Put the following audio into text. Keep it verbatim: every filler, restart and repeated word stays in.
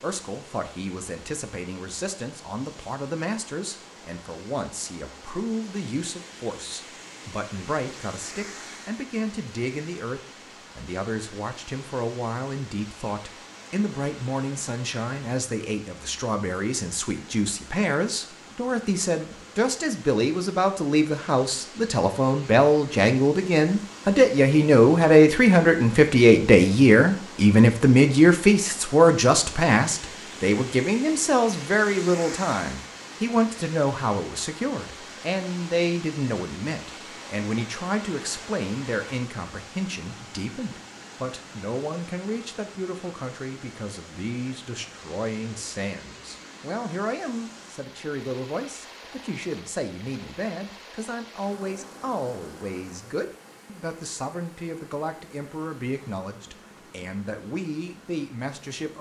Erskine thought he was anticipating resistance on the part of the masters, and for once he approved the use of force. Button-Bright got a stick and began to dig in the earth, and the others watched him for a while in deep thought. In the bright morning sunshine, as they ate of the strawberries and sweet juicy pears, Dorothy said, "Just as Billy was about to leave the house, the telephone bell jangled again. Aditya, he knew, had a three hundred fifty-eight day year. Even if the mid-year feasts were just past, they were giving themselves very little time. He wanted to know how it was secured, and they didn't know what he meant. And when he tried to explain, their incomprehension deepened. But no one can reach that beautiful country because of these destroying sands." "Well, here I am," said a cheery little voice. "But you shouldn't say you need me bad, because I'm always, always good." "That the sovereignty of the Galactic Emperor be acknowledged, and that we, the Mastership